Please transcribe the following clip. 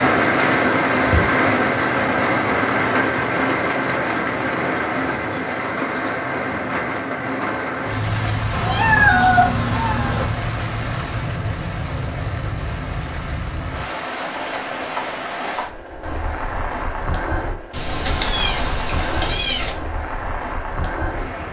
(no speech)